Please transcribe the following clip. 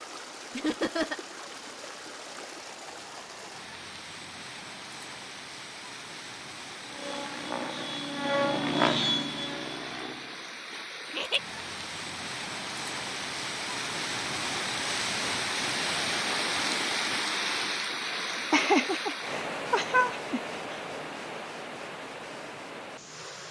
(no speech)